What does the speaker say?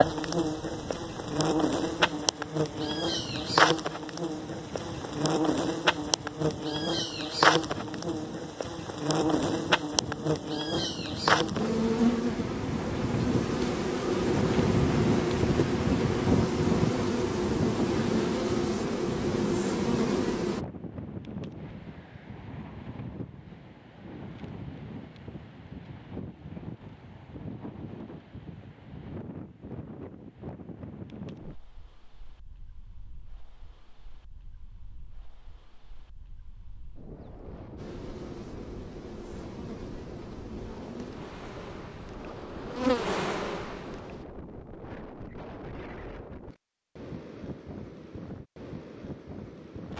(no speech)